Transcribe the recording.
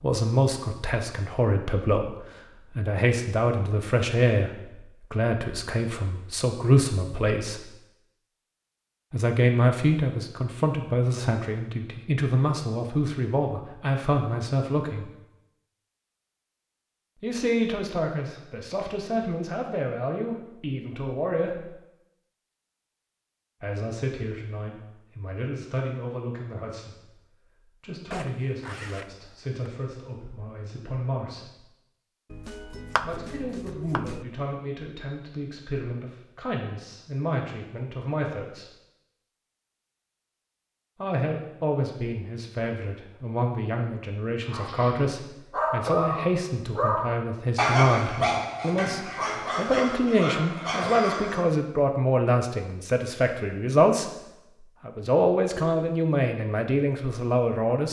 was a most grotesque and horrid tableau, and I hastened out into the fresh air, glad to escape from so gruesome a place. As I gained my feet, I was confronted by the sentry on duty, into the muzzle of whose revolver I found myself looking. You see, Toystarkers, the softer sentiments have their value, even to a warrior. As I sit here tonight, in my little study overlooking the Hudson, just 20 years have elapsed since I first opened my eyes upon Mars. My experience with Wooler determined me to attempt the experiment of kindness in my treatment of my thugs. I had always been his favorite among the younger generations of Carters, and so I hastened to comply with his demand, almost by inclination, as well as because it brought more lasting and satisfactory results. I was always kind and humane in my dealings with the lower orders,